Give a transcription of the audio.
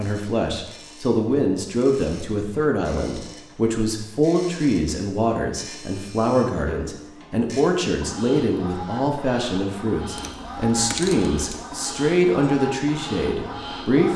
on her flesh, till the winds drove them to a third island, which was full of trees and waters, and flower gardens, and orchards laden with all fashion of fruits, and streams strayed under the tree shade,